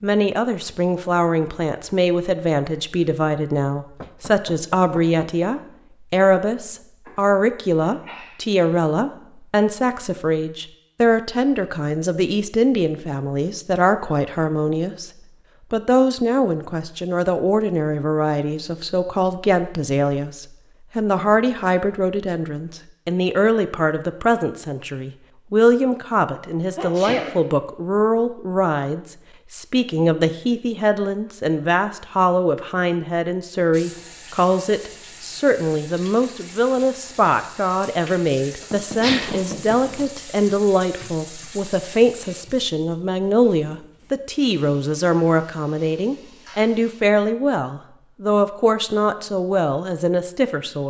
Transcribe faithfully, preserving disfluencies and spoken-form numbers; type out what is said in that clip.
Many other spring flowering plants may with advantage be divided now, such as Aubrietia, Arabis, Auricula, Tiarella, and Saxifrage. There are tender kinds of the East Indian families that are quite harmonious, but those now in question are the ordinary varieties of so-called Ghent azaleas, and the hardy hybrid rhododendrons. In the early part of the present century, William Cobbett, in his delightful book Rural Rides, speaking of the heathy headlands and vast hollow of Hindhead in Surrey, calls it certainly the most villainous spot God ever made. The scent is delicate and delightful, with a faint suspicion of magnolia. The tea roses are more accommodating, and do fairly well, though of course not so well as in a stiffer soil.